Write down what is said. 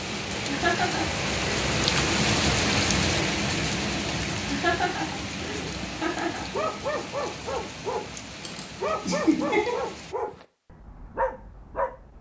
(no speech)